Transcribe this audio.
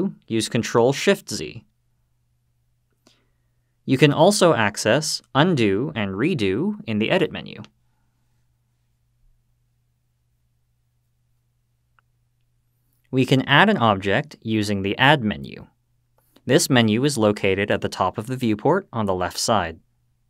use Ctrl-Shift-Z. You can also access Undo and Redo in the Edit menu. We can add an object using the Add menu. This menu is located at the top of the viewport on the left side.